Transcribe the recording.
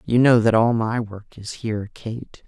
You know that all my work is here, Kate.